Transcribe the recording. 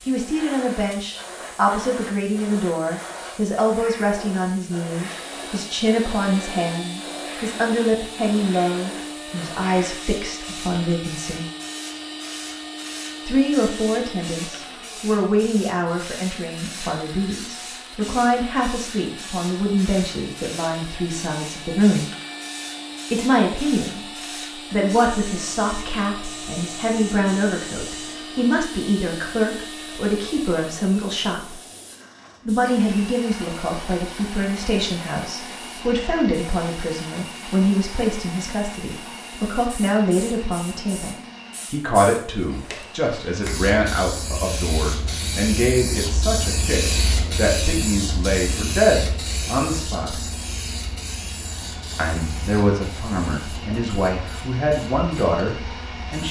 He was seated on a bench opposite the grating in the door, his elbows resting on his knees, his chin upon his hand, his underlip hanging low, and his eyes fixed upon vacancy. 3 or 4 attendants, who were awaiting the hour for entering upon their duties, reclined half asleep upon the wooden benches that lined 3 sides of the room. It's my opinion that what with his soft cap and his heavy brown overcoat, he must be either a clerk or the keeper of some little shop. The money had been given to Lecoq by the keeper in the station house, who had found it upon the prisoner when he was placed in his custody. Lecoq now laid it upon the table. He caught it too, just as it ran out of doors, and gave it such a kick that Thignes lay for dead on the spot. And there was a farmer and his wife who had one daughter, and